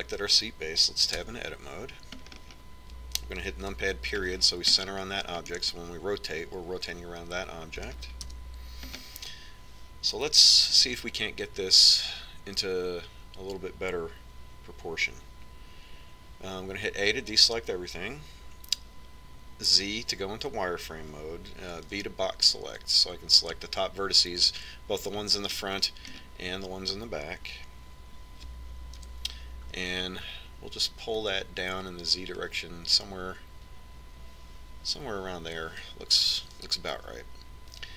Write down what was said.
Selected our seat base. Let's tab into edit mode. We're going to hit numpad period so we center on that object. So when we rotate, we're rotating around that object. So let's see if we can't get this into a little bit better proportion. I'm going to hit A to deselect everything, Z to go into wireframe mode, B to box select, so I can select the top vertices, both the ones in the front and the ones in the back. And we'll just pull that down in the Z direction somewhere around there. Looks about right.